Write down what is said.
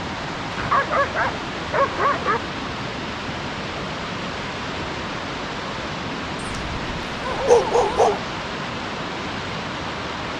(no speech)